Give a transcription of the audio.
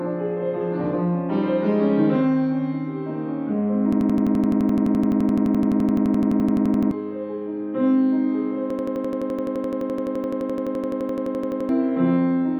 (no speech)